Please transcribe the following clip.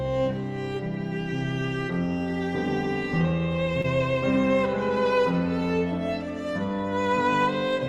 (no speech)